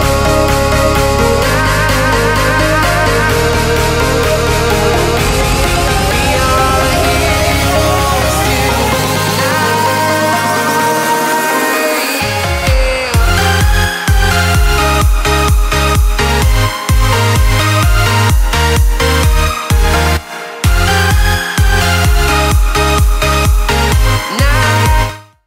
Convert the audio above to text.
(no speech)